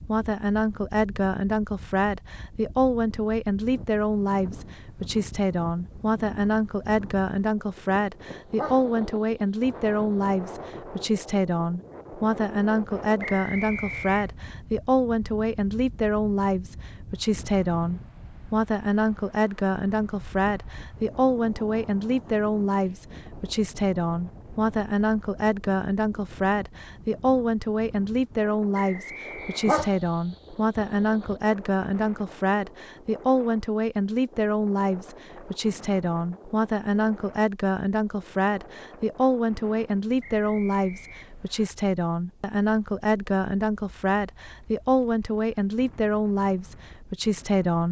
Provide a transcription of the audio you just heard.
Mother and Uncle Edgar and Uncle Fred, they all went away and lived their own lives, but she stayed on. Mother and Uncle Edgar and Uncle Fred, they all went away and lived their own lives, but she stayed on. Mother and Uncle Edgar and Uncle Fred, they all went away and lived their own lives, but she stayed on. Mother and Uncle Edgar and Uncle Fred, they all went away and lived their own lives, but she stayed on. Mother and Uncle Edgar and Uncle Fred, they all went away and lived their own lives, but she stayed on. Mother and Uncle Edgar and Uncle Fred, they all went away and lived their own lives, but she stayed on. Mother and Uncle Edgar and Uncle Fred, they all went away and lived their own lives, but she stayed on. And Uncle Edgar and Uncle Fred, they all went away and lived their own lives, but she stayed on.